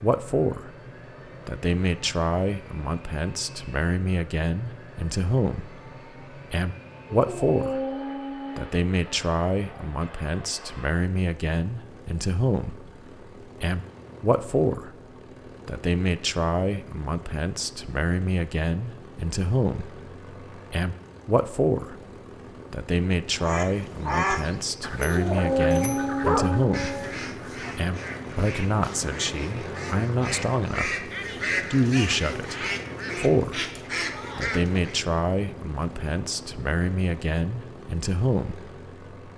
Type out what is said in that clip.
What for? That they may try a month hence to marry me again, and to whom? And what for? That they may try a month hence to marry me again, and to whom? And what for? That they may try a month hence to marry me again, and to whom? And what for? That they may try a month hence to marry me again, and to whom? And but I cannot, said she. I am not strong enough. Do you shut it. For that they may try a month hence to marry me again, and to whom?